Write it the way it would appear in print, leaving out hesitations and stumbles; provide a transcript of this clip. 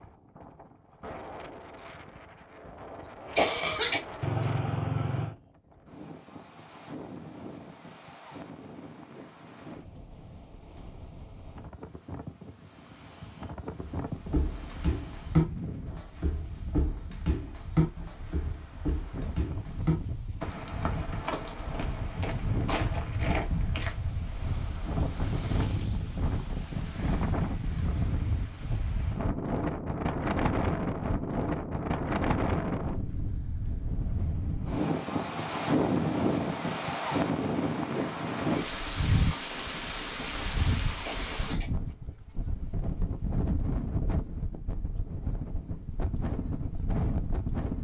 (no speech)